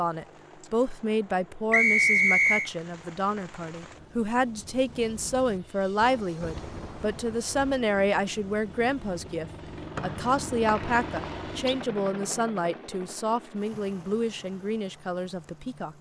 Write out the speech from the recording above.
on it, both made by poor Mrs. McCutcheon of the Donner Party, who had to take in sewing for a livelihood. But to the seminary I should wear Grandpa's gift, a costly alpaca, changeable in the sunlight to soft mingling bluish and greenish colors of the peacock.